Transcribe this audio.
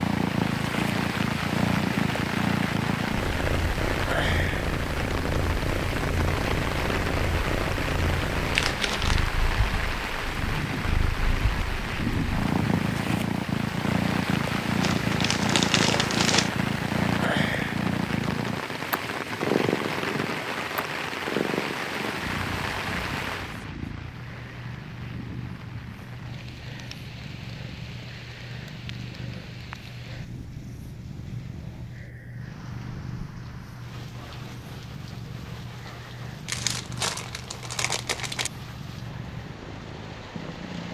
(no speech)